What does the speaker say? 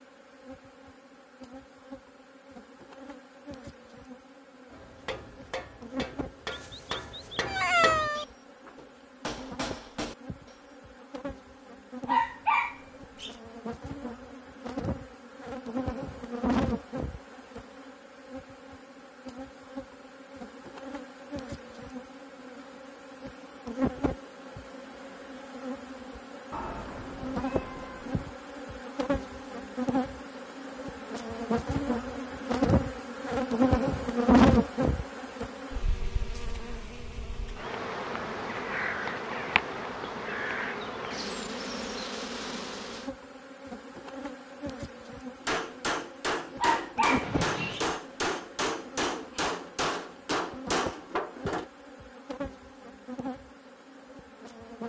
(no speech)